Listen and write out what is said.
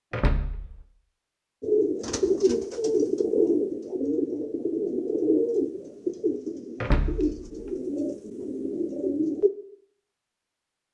(no speech)